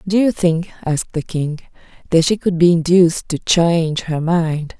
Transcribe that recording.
"Do you think," asked the king, "that she could be induced to change her mind?"